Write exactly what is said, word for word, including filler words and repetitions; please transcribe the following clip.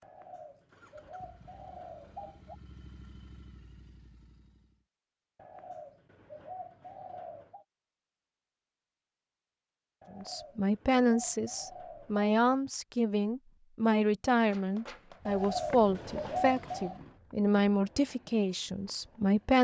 My penances, my almsgiving, my retirement, I was faulty, defective in my mortifications, my